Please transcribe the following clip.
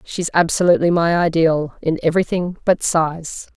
She's absolutely my ideal in everything but size.